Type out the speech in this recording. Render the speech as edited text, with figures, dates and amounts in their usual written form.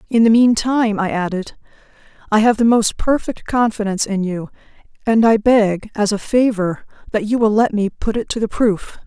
In the meantime, I added, I have the most perfect confidence in you, and I beg, as a favor, that you will let me put it to the proof.